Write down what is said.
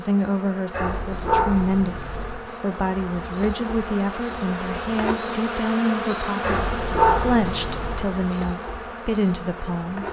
over herself was tremendous. Her body was rigid with the effort, and her hands, deep down in her pockets, clenched till the nails bit into the palms.